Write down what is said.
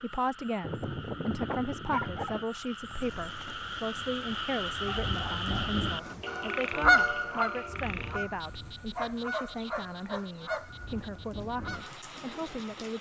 He paused again, and took from his pocket several sheets of paper, closely and carelessly written upon in pencil. As they came up, Margaret's strength gave out, and suddenly she sank down on her knees, kissing her for the locket, and hoping that they would